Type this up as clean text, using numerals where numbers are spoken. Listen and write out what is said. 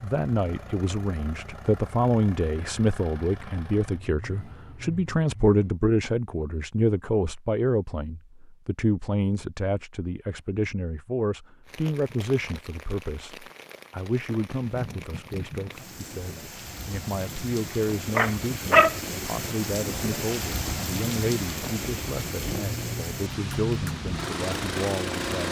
That night, it was arranged that the following day Smith Oldwick and Bertha Kircher should be transported to British headquarters near the coast by aeroplane, the 2 planes attached to the expeditionary force being requisitioned for the purpose. "I wish you would come back with us, Greystoke," he said, "and if my appeal carries no inducement, possibly that of Miss Oldwick, the young lady who just left us next, while Richard dozing against the rocky wall outside